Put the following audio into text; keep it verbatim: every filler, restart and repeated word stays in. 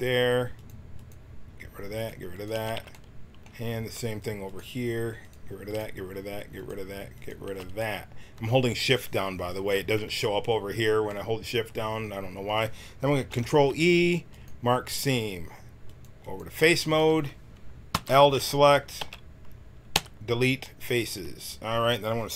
there. Get rid of that, get rid of that. And the same thing over here. Get rid of that, get rid of that, get rid of that, get rid of that. I'm holding shift down, by the way. It doesn't show up over here when I hold shift down. I don't know why. Then I'm going to control E, mark seam. Over to face mode. L to select. Delete faces. All right, then I want to